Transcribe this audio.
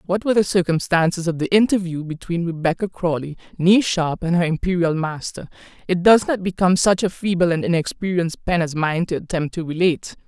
What were the circumstances of the interview between Rebecca Crawley, nee sharp, and her imperial master? It does not become such a feeble and inexperienced pen as mine to attempt to relate.